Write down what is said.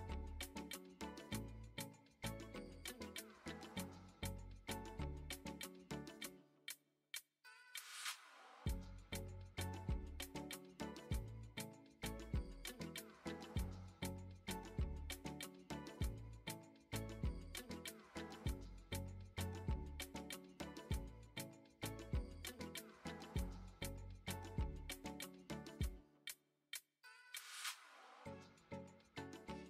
(no speech)